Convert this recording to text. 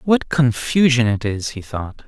What confusion it is, he thought.